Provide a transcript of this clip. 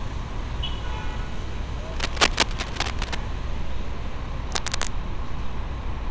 (no speech)